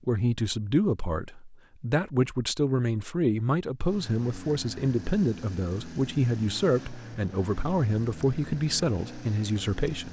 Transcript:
Were he to subdue a part, that which would still remain free might oppose him with forces independent of those which he had usurped and overpower him before he could be settled in his usurpation.